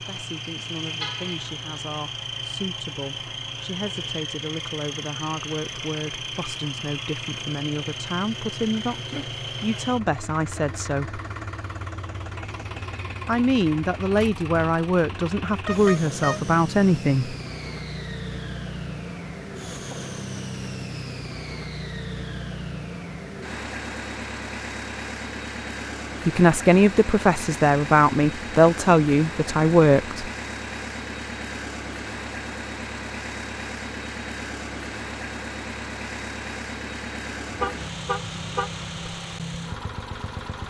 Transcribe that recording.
Bessie thinks none of the things she has are suitable. She hesitated a little over the hard-worked word. Boston's no different from any other town, put in the doctor. You tell Bess I said so. I mean that the lady where I work doesn't have to worry herself about anything. You can ask any of the professors there about me. They'll tell you that I worked.